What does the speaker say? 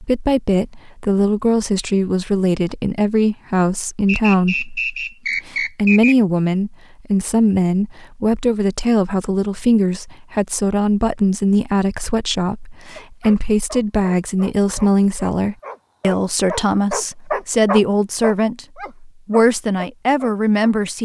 Bit by bit, the little girl's history was related in every house in town. And many a woman, and some men, wept over the tale of how the little fingers had sewed on buttons in the attic sweatshop, and pasted bags in the ill-smelling cellar. "Ill, Sir Thomas," said the old servant. "Worse than I ever remember seeing